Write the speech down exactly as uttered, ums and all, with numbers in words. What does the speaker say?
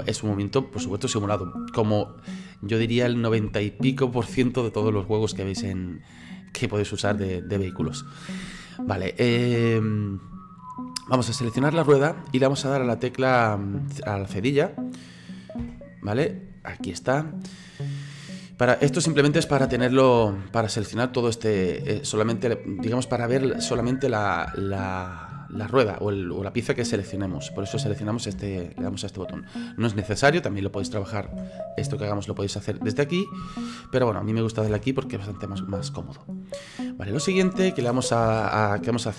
es un movimiento, por supuesto, simulado. Como yo diría el noventa y pico por ciento de todos los juegos que veis en... que podéis usar de, de vehículos. Vale, eh, vamos a seleccionar la rueda y le vamos a dar a la tecla, a la cedilla. Vale, aquí está. Para, esto simplemente es para tenerlo, para seleccionar todo este, eh, solamente, digamos, para ver solamente la, la, la rueda o, el, o la pieza que seleccionemos. Por eso seleccionamos este, le damos a este botón. No es necesario, también lo podéis trabajar, esto que hagamos lo podéis hacer desde aquí, pero bueno, a mí me gusta darle aquí porque es bastante más, más cómodo. Vale, lo siguiente que le vamos a, a, que vamos a